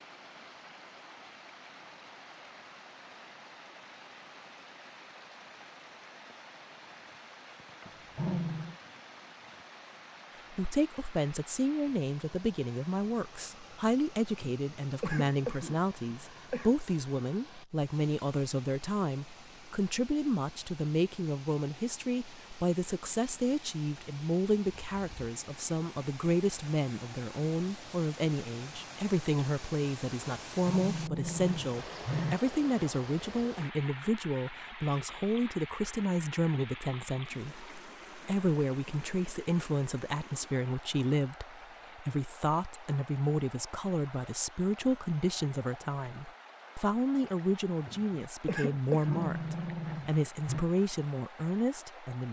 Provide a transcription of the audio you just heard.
You take offense at seeing your names at the beginning of my works. Highly educated and of commanding personalities, both these women, like many others of their time, contributed much to the making of Roman history by the success they achieved in molding the characters of some of the greatest men of their own or of any age. Everything in her plays that is not formal but essential, everything that is original and individual belongs wholly to the Christianized Germany of the 10th century. Everywhere we can trace the influence of the atmosphere in which she lived. Every thought and every motive is colored by the spiritual conditions of her time. Foully original genius became more marked, and his inspiration more earnest and